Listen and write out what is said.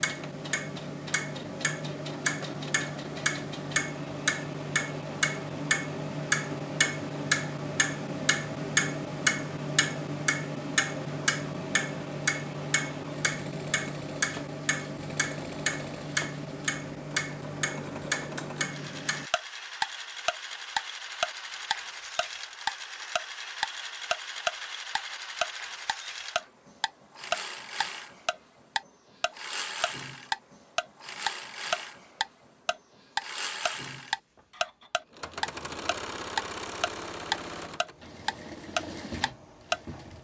(no speech)